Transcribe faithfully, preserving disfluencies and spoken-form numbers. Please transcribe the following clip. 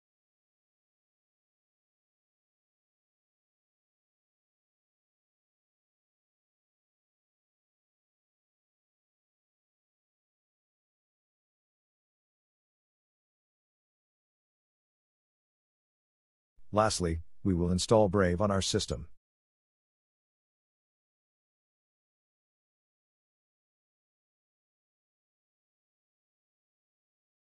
Lastly, we will install Brave on our system.